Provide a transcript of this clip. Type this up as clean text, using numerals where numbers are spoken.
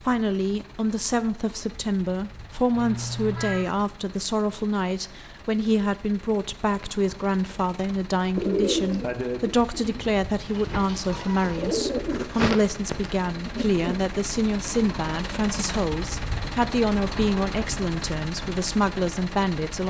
Finally, on the 7th of September, 4 months to a day after the sorrowful night when he had been brought back to his grandfather in a dying condition, the doctor declared that he would answer for Marius. Convalescence began. Clear that the Signor Sinbad, Francis Holmes, had the honour of being on excellent terms with the smugglers and bandits